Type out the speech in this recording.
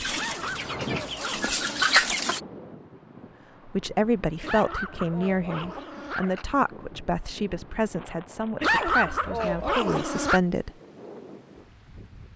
which everybody felt who came near him, and the talk which Bathsheba's presence had somewhat suppressed was now totally suspended.